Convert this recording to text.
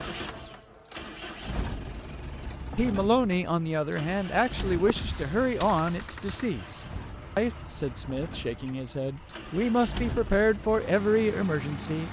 P. Maloney, on the other hand, actually wishes to hurry on its decease. "Right," said Smith, shaking his head. "We must be prepared for every emergency.